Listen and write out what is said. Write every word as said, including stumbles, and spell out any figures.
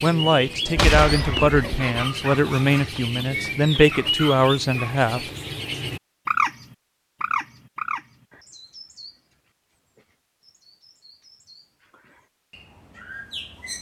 When light, take it out into buttered pans, let it remain a few minutes, then bake it two hours and a half.